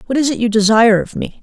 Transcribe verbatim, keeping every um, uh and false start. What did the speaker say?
What is it you desire of me?